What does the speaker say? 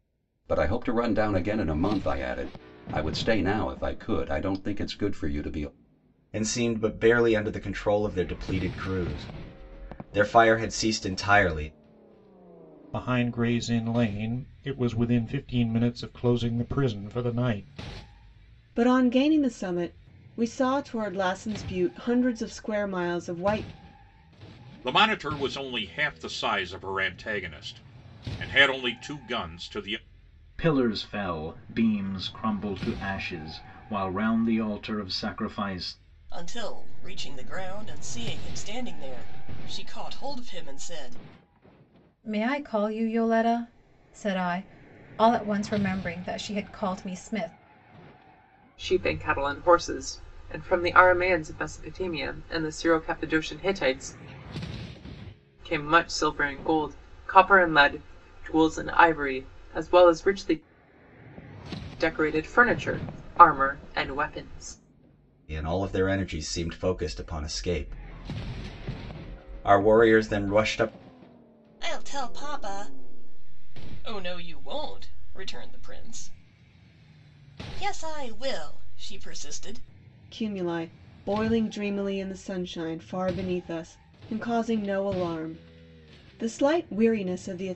"But I hope to run down again in a month," I added. "I would stay now if I could. I don't think it's good for you to be..." And seemed but barely under the control of their depleted crews. Their fire had ceased entirely. Behind Gray's Inn Lane, it was within 15 minutes of closing the prison for the night. But on gaining the summit, we saw toward Lassen's Butte hundreds of square miles of white. The Monitor was only half the size of her antagonist, and had only 2 guns to the... Pillars fell, beams crumbled to ashes, while round the altar of sacrifice... Until, reaching the ground and seeing him standing there, she caught hold of him and said, "May I call you Yoletta?" said I, all at once remembering that she had called me Smith. Sheep and cattle and horses, and from the Aramaeans of Mesopotamia and the Syro-Cappadocian Hittites came much silver and gold, copper and lead, jewels and ivory, as well as richly decorated furniture, armor, and weapons. And all of their energies seemed focused upon escape. Our warriors then rushed up. "I'll tell Papa." "Oh no, you won't," returned the prince. "Yes, I will," she persisted. Cumuli, boiling dreamily in the sunshine far beneath us, and causing no alarm. The slight weariness of the